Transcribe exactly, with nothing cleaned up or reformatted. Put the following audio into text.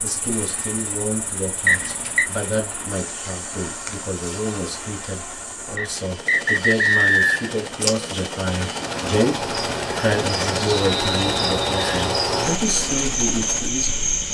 mosquito won't let out, but that might happen because the room was heated. Also, the dead man was seated close to the fire. Then cried as the door turned to the coffin. Let us see who it is.